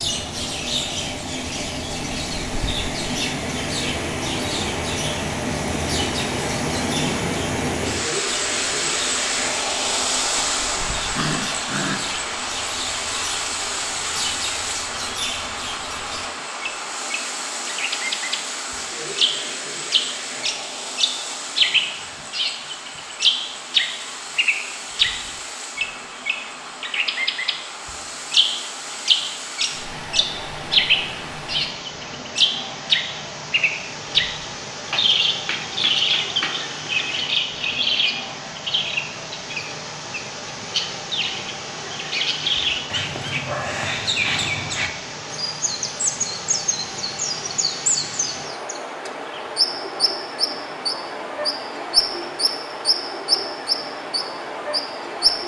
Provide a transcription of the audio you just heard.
(no speech)